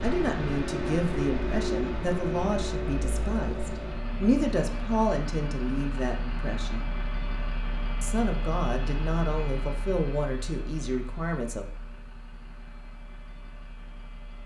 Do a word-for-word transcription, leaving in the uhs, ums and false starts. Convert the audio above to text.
I do not mean to give the impression that the law should be despised. Neither does Paul intend to leave that impression. The Son of God did not only fulfill one or two easy requirements of